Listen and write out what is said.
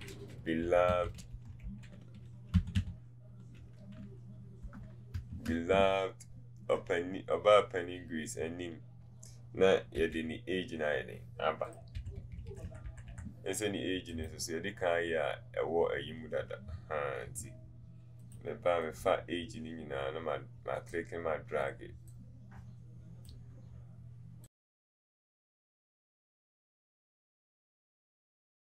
Beloved, Oba Penny Grace and him. Na yedini age na yedin aba. Ese ni age ne so yedi kan ya ewo ayimu dada. Nti. Me ba me fa age ni nyina na ma click ma drag it.